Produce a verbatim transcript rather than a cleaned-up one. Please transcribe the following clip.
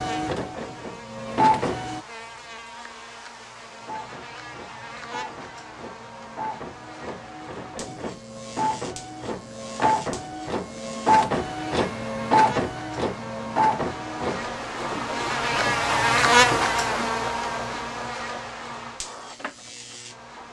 (no speech)